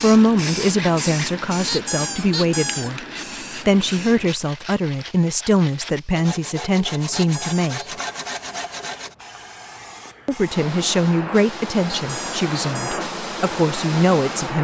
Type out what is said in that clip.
For a moment Isabel's answer caused itself to be waited for. Then she heard herself utter it in the stillness that Pansy's attention seemed to make. "Overton has shown you great attention," she resumed. "Of course you know it's of him